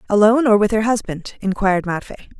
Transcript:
Alone or with her husband? Inquired Matvey.